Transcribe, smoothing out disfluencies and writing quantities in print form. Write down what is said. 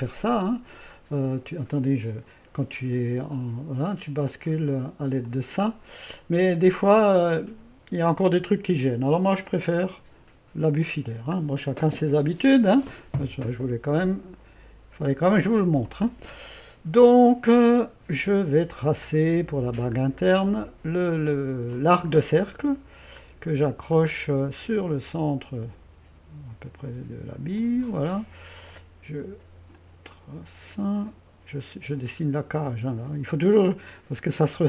faire ça. Hein. Attendez, quand tu es voilà, tu bascules à l'aide de ça. Mais des fois, il y a encore des trucs qui gênent. Alors moi, je préfère l'abus filaire. Hein. Moi, chacun ses habitudes. Hein. Je voulais quand même, fallait quand même que je vous le montre. Hein. Donc, je vais tracer pour la bague interne l'arc de cercle que j'accroche sur le centre à peu près de la bille. Voilà. Je trace. Je dessine la cage, hein, là. Il faut toujours, parce que ça se